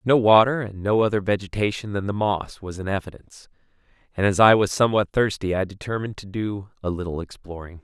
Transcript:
No water and no other vegetation than the moss was in evidence, and as I was somewhat thirsty, I determined to do a little exploring.